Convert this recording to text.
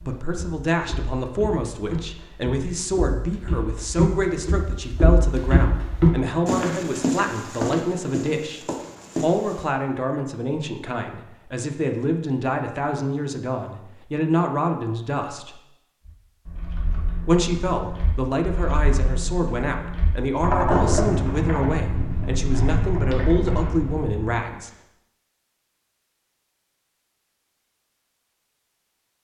But Percival dashed upon the foremost witch, and with his sword beat her with so great a stroke that she fell to the ground, and the helm on her head was flattened to the likeness of a dish. All were clad in garments of an ancient kind, as if they had lived and died 1,000 years agone, yet had not rotted into dust. When she fell, the light of her eyes and her sword went out, and the armor all seemed to wither away, and she was nothing but an old ugly woman in rags.